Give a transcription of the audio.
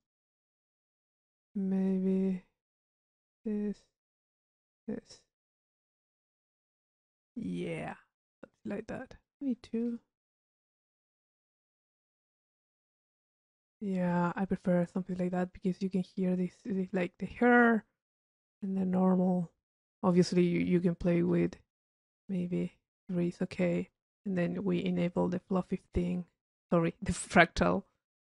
Maybe this. Yeah, like that. Maybe 2. Yeah, I prefer something like that because you can hear this like the hair and the normal. Obviously, you can play with maybe 3 is okay, and then we enable the fluffy thing. Sorry, the fractal